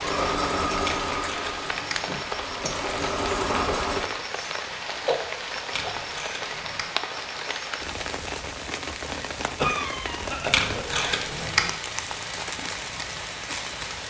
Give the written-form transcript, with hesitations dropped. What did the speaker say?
(no speech)